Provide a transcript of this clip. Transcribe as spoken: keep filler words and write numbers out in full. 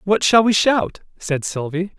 "What shall we shout?" said Sylvie.